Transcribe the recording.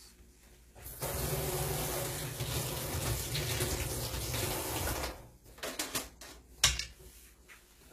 (no speech)